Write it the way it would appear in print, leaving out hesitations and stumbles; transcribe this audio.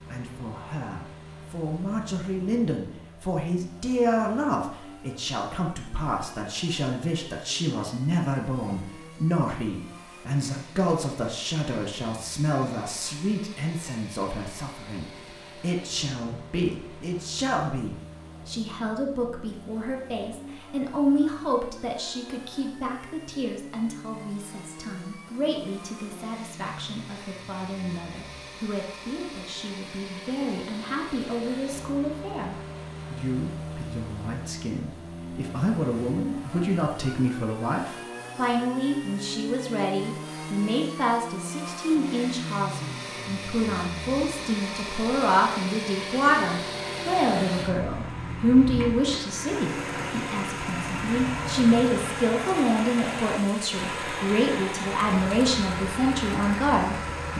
and for her, for Marjorie Lindon, for his dear love, it shall come to pass that she shall wish that she was never born, nor he, and the gods of the shadow shall smell the sweet incense of her suffering. It shall be, it shall be. She held a book before her face and only hoped that she could keep back the tears until recess time, greatly to the satisfaction of her father and mother, who had feared that she would be very unhappy over the school affair. You with your white skin. If I were a woman, would you not take me for a wife? Finally, when she was ready, he made fast a 16-inch hawser and put on full steam to pull her off into deep water. "Well, little girl, whom do you wish to see?" he asked pleasantly. She made a skillful landing at Fort Moultrie, greatly to the admiration of the sentry on guard.